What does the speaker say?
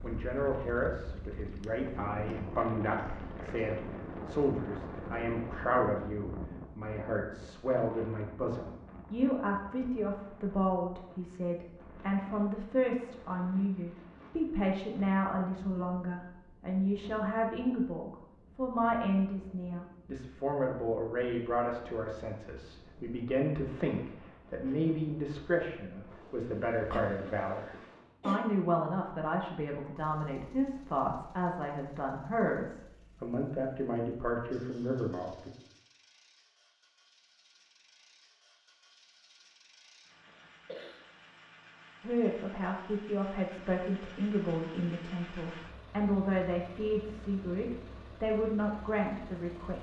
When General Harris, with his right eye bunged up, said, "Soldiers, I am proud of you," my heart swelled in my bosom. "You are Frithiof of the Bold," he said, "and from the first I knew you. Be patient now a little longer, and you shall have Ingeborg, for my end is near." This formidable array brought us to our senses. We began to think that maybe discretion was the better part of valor. I knew well enough that I should be able to dominate his thoughts as I had done hers. A month after my departure from Rivermouth, heard of how Frithiof had spoken to Ingeborg in the temple, and although they feared Sigrid, they would not grant the request.